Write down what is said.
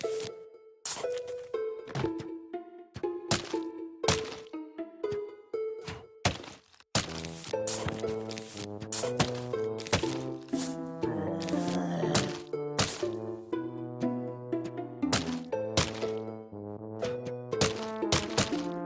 (no speech)